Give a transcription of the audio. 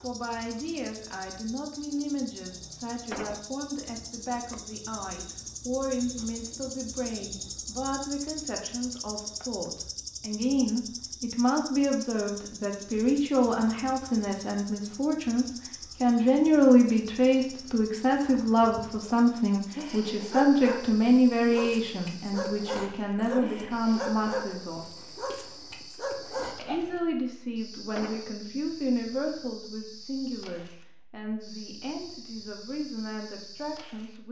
For by ideas I do not mean images such as are formed at the back of the eye, or in the midst of the brain, but the conceptions of thought. Again, it must be observed that spiritual unhealthiness and misfortunes can generally be traced to excessive love for something which is subject to many variations, and which we can never become masters of. Easily deceived when we confuse the universals with the singulars, and the entities of reason and abstractions